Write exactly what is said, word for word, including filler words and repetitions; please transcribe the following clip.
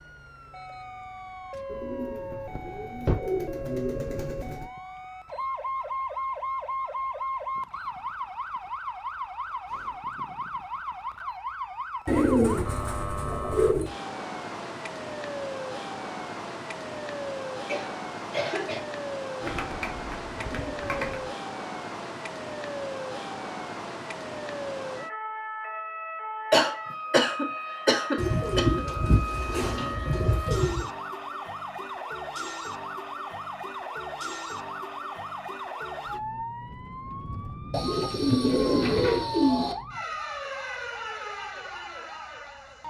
(no speech)